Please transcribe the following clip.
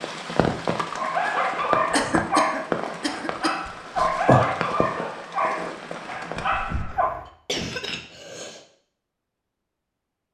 (no speech)